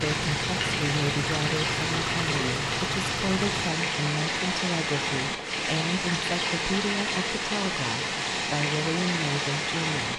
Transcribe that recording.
their complexity may be gathered from metonymy, which is quoted from American Telegraphy and Encyclopedia of the Telegraph by William Nagel, Jr.